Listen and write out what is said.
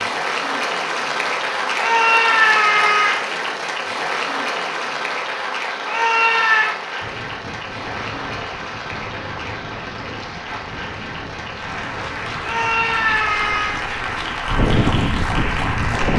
(no speech)